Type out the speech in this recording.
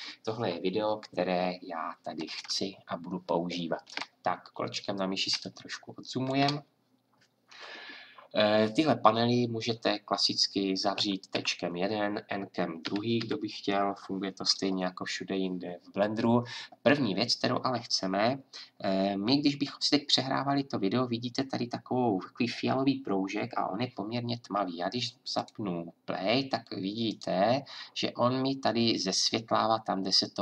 Tohle je video, které já tady chci a budu používat. Tak, kolečkem na myši si to trošku odzoomujem. Tyhle panely můžete klasicky zavřít tečkem 1, N-kem 2, kdo by chtěl, funguje to stejně jako všude jinde v Blenderu. První věc, kterou ale chceme, my když bychom si teď přehrávali to video, vidíte tady takový fialový proužek a on je poměrně tmavý. Já když zapnu play, tak vidíte, že on mi tady zesvětlává tam, kde se to